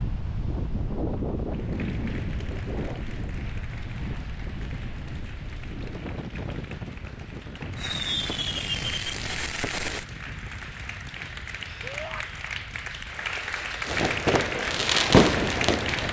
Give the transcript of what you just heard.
(no speech)